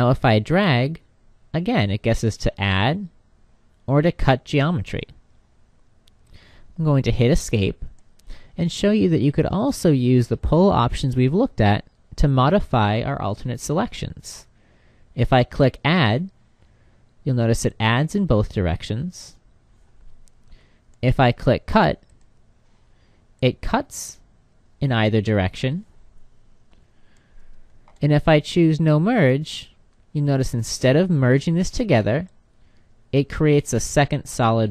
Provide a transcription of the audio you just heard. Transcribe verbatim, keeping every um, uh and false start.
Now if I drag, again, it guesses to add or to cut geometry. I'm going to hit Escape and show you that you could also use the pull options we've looked at to modify our alternate selections. If I click Add, you'll notice it adds in both directions. If I click Cut, it cuts in either direction. And if I choose No Merge, you notice instead of merging this together, it creates a second solid